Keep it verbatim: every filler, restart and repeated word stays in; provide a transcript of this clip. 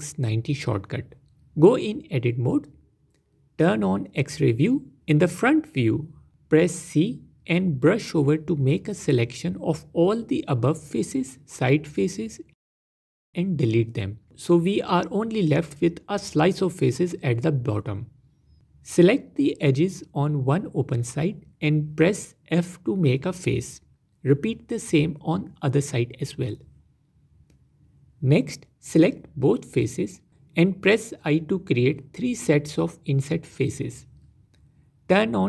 X ninety shortcut. Go in edit mode, turn on X-ray view. In the front view, press C and brush over to make a selection of all the above faces, side faces, and delete them. So we are only left with a slice of faces at the bottom. Select the edges on one open side and press F to make a face. Repeat the same on other side as well. Next, select both faces and press I to create three sets of inset faces. Turn on